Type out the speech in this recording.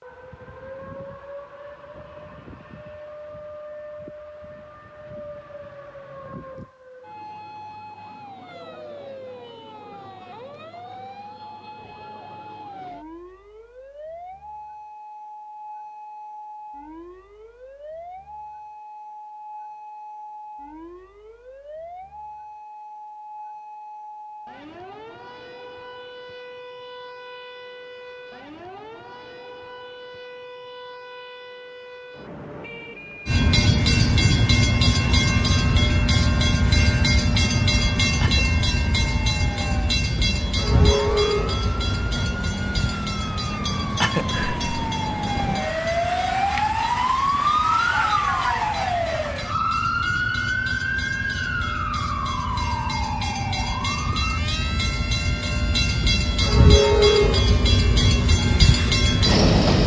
(no speech)